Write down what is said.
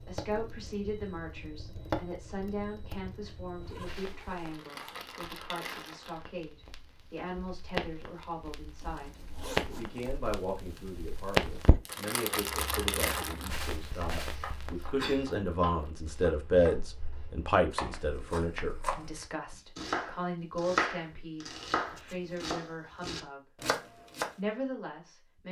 A scout preceded the marchers, and at sundown camp was formed in a deep triangle with the carts as a stockade, the animals tethered or hobbled inside. It began by walking through the apartment, many of which were fitted after the Eastern style, with cushions and divans instead of beds, and pipes instead of furniture. And disgust, calling the Gold Stampede Fraser River humbug. Nevertheless,